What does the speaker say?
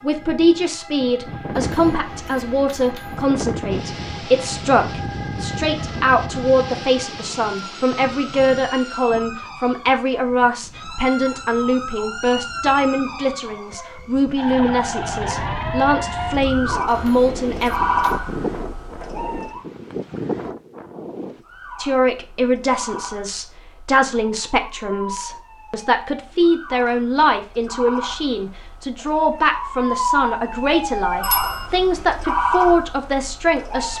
With prodigious speed, as compact as water concentrate, it struck straight out toward the face of the sun. From every girder and column, from every arras, pendant and looping, burst diamond glitterings, ruby luminescences, lanced flames of molten telluric iridescences, dazzling spectrums that could feed their own life into a machine to draw back from the sun a greater life, things that could forge of their strength a